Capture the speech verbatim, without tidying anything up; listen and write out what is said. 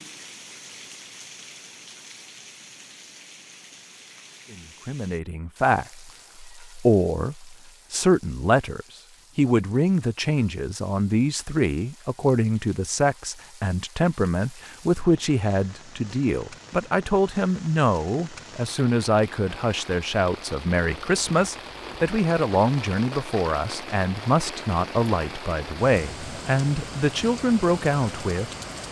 Incriminating facts, or certain letters. He would ring the changes on these three according to the sex and temperament with which he had to deal. But I told him no, as soon as I could hush their shouts of Merry Christmas, that we had a long journey before us and must not alight by the way. And the children broke out with,